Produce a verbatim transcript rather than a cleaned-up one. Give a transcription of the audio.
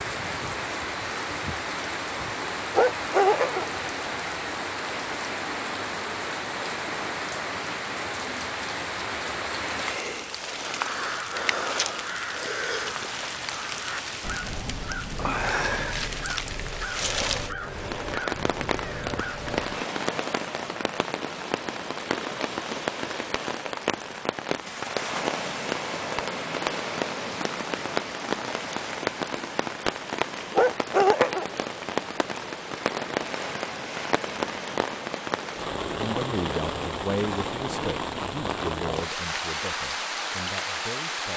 Way with the state, you, the Lord, into a better, in that very